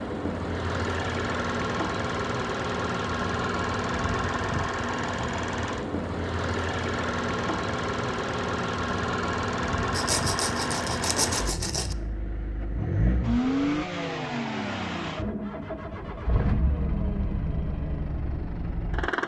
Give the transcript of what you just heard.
(no speech)